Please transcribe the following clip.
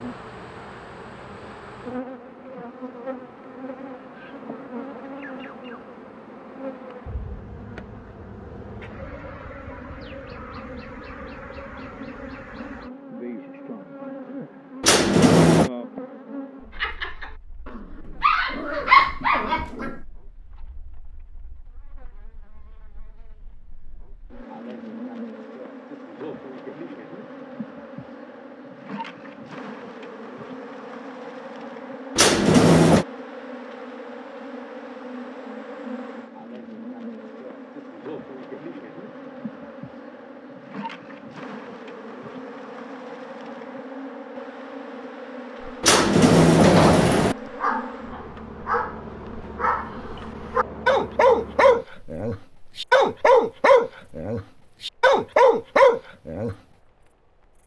(no speech)